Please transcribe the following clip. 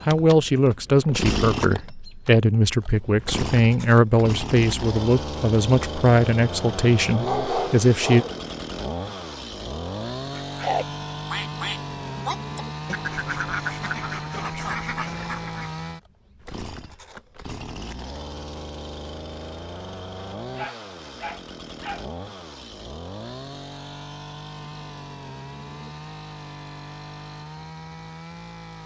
How well she looks, doesn't she, Parker?" added Mr. Pickwick, surveying Arabella's face with a look of as much pride and exultation as if she...